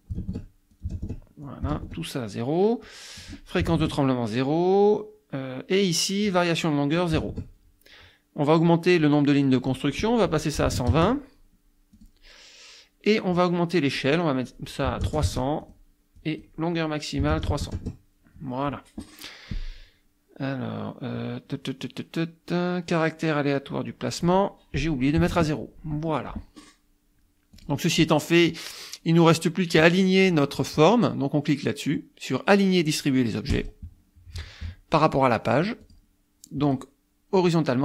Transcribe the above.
Voilà, tout ça 0. Fréquence de tremblement 0. Et ici, variation de longueur 0. On va augmenter le nombre de lignes de construction, on va passer ça à 120. Et on va augmenter l'échelle, on va mettre ça à 300. Et longueur maximale 300. Voilà. Alors, caractère aléatoire du placement, j'ai oublié de mettre à 0. Voilà. Donc ceci étant fait, il nous reste plus qu'à aligner notre forme. Donc on clique là-dessus, sur aligner et distribuer les objets par rapport à la page. Donc horizontalement.